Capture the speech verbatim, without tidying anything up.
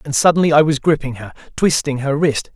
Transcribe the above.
and suddenly I was gripping her, twisting her wrist.